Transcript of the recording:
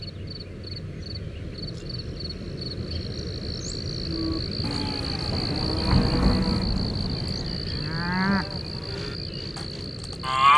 (no speech)